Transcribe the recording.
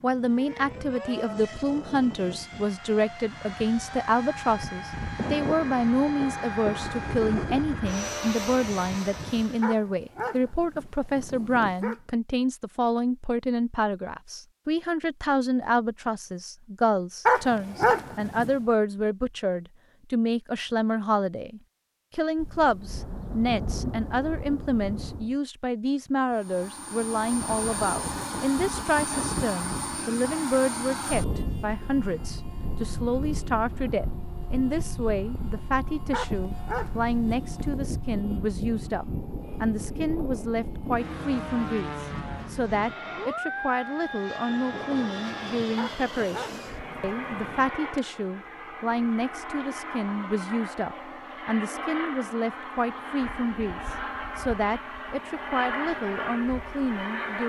While the main activity of the plume hunters was directed against the albatrosses, they were by no means averse to killing anything in the bird line that came in their way. The report of Professor Bryan contains the following pertinent paragraphs. 300,000 albatrosses, gulls, terns, and other birds were butchered to make a Schlemmer holiday. Killing clubs, nets, and other implements used by these marauders were lying all about. In this tri-cistern, the living birds were kept by hundreds to slowly starve to death. In this way, the fatty tissue lying next to the skin was used up, and the skin was left quite free from grease, so that it required little or no cleaning during preparation. The fatty tissue lying next to the skin was used up, and the skin was left quite free from grease, so that it required little or no cleaning during